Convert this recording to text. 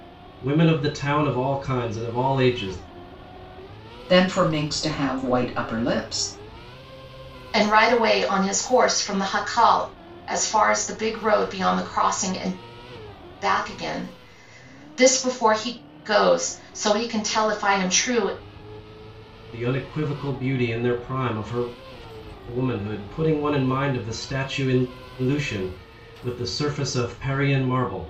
Women of the town of all kinds and of all ages. Then for Minx to have white upper lips. And ride away on his horse from the Hakal as far as the big road beyond the crossing and back again. This before he goes, so he can tell if I am true. The unequivocal beauty in their prime of her womanhood, putting one in mind of the statue in Lucian, with the surface of Parian marble.